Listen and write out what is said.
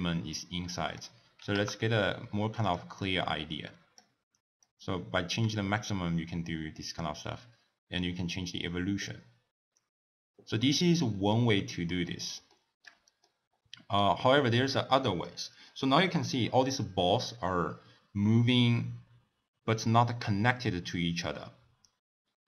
is inside. So let's get a more kind of clear idea. So by changing the maximum, you can do this kind of stuff, and you can change the evolution. So this is one way to do this. However, there's other ways. So now you can see all these balls are moving, but not connected to each other.